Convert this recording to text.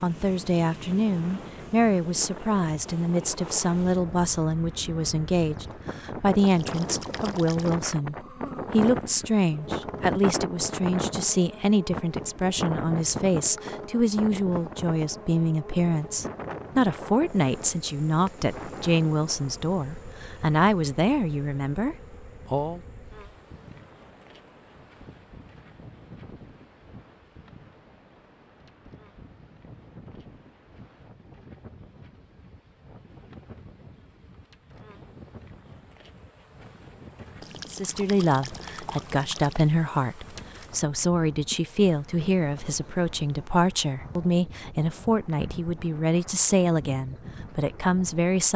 On Thursday afternoon Mary was surprised, in the midst of some little bustle in which she was engaged, by the entrance of Will Wilson. He looked strange; at least it was strange to see any different expression on his face to his usual joyous beaming appearance. "Not a fortnight since you knocked at Jane Wilson's door, and I was there, you remember." "All sisterly love had gushed up in her heart, so sorry did she feel to hear of his approaching departure. Told me in a fortnight he would be ready to sail again, but it comes very